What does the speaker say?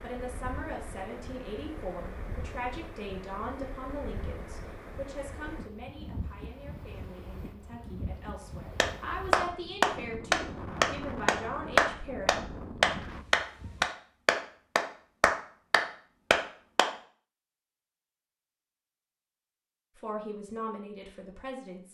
But in the summer of 1784, a tragic day dawned upon the Lincolns, which has come to many a pioneer family in Kentucky and elsewhere. I was at the Inn Fair too, given by John H. Parrott. For he was nominated for the presidency.